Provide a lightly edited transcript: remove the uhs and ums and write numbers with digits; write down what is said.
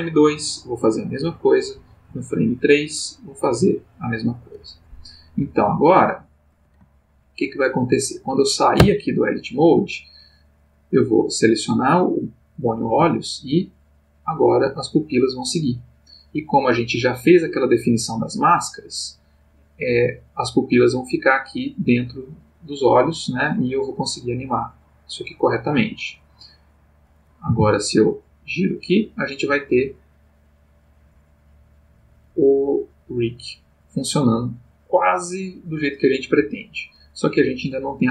frame 2, vou fazer a mesma coisa. No frame 3, vou fazer a mesma coisa. Então, agora, o que vai acontecer? Quando eu sair aqui do Edit Mode, eu vou selecionar o Bone Olhos e agora as pupilas vão seguir. E como a gente já fez aquela definição das máscaras, as pupilas vão ficar aqui dentro dos olhos, né? E eu vou conseguir animar isso aqui corretamente. Agora, se eu giro aqui, a gente vai ter o Rick funcionando quase do jeito que a gente pretende. Só que a gente ainda não tem